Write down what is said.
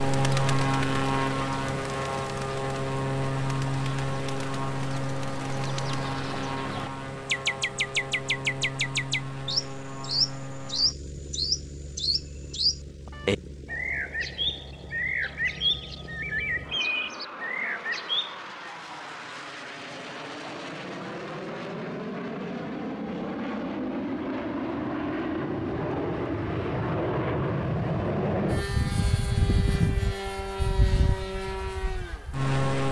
(no speech)